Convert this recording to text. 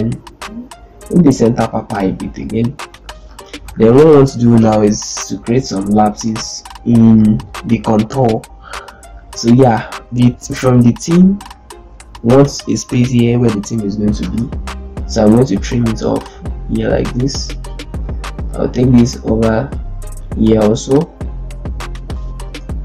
in the center Papa bit again. Then what we want to do now is to create some lapses in the contour. So yeah, from the theme, want a space here where the theme is going to be. So I'm going to trim it off here like this. I'll take this over here also.